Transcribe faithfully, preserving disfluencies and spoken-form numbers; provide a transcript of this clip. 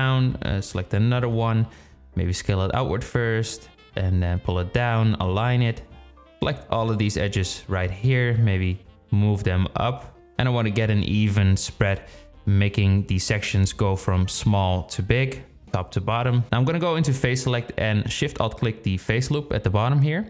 down, uh, select another one, maybe scale it outward first, and then pull it down, align it. Select all of these edges right here, maybe move them up. And I want to get an even spread, making these sections go from small to big, top to bottom. Now I'm going to go into face select and shift alt click the face loop at the bottom here.